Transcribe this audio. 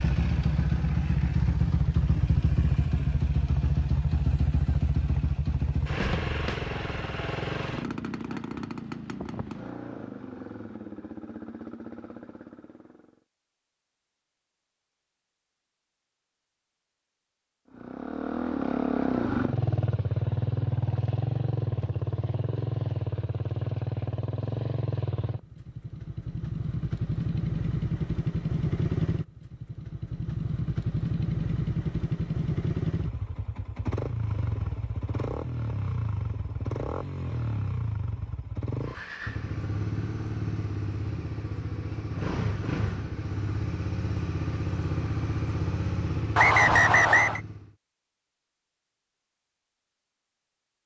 (no speech)